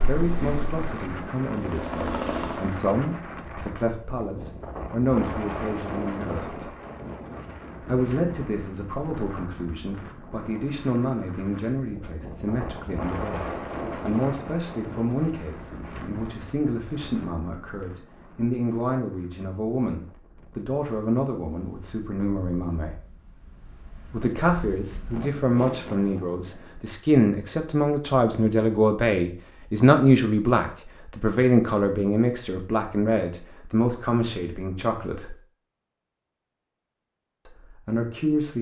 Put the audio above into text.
Very monstrosities come under this head, and some, as a cleft palate, are known to be occasionally inherited. I was led to this as a probable conclusion by the additional mammae being generally placed symmetrically on the breast, and more especially from one case in which a single efficient mamma occurred in the inguinal region of a woman, the daughter of another woman with supernumerary mammae. With the Kafirs, who differ much from Negroes, the skin, except among the tribes near Delagoa Bay, is not usually black, the prevailing colour being a mixture of black and red, the most common shade being chocolate, and are curiously